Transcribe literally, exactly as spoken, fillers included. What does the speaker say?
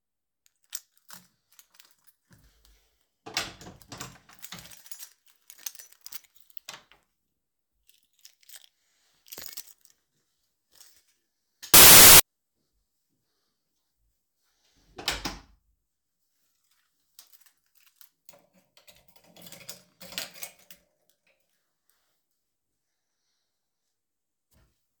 (no speech)